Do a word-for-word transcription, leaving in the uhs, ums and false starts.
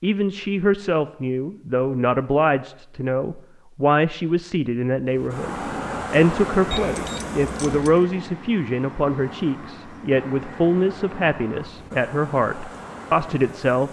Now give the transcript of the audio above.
Even she herself knew, though not obliged to know, why she was seated in that neighborhood, and took her place, if with a rosy suffusion upon her cheeks, yet with fullness of happiness at her heart, exhausted itself